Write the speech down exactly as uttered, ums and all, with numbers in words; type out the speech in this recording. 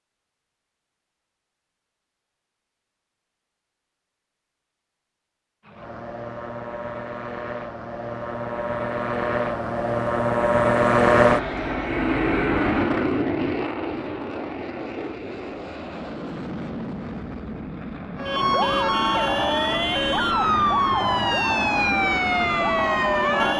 (no speech)